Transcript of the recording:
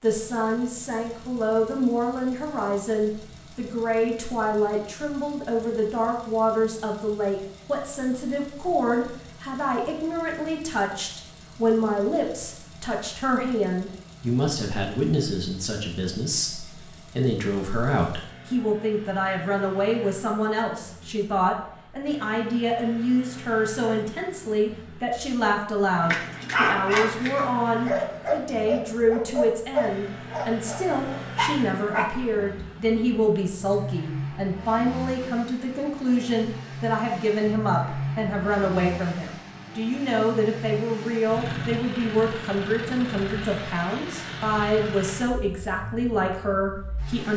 The sun sank below the moorland horizon. The gray twilight trembled over the dark waters of the lake. What sensitive chord had I ignorantly touched when my lips touched her hand? You must have had witnesses in such a business, and they drove her out. He will think that I have run away with someone else, she thought, and the idea amused her so intensely that she laughed aloud. The hours wore on, the day drew to its end, and still she never appeared. Then he will be sulky and finally come to the conclusion that I have given him up and have run away from him. Do you know that if they were real, they would be worth hundreds and hundreds of pounds? I was so exactly like her. He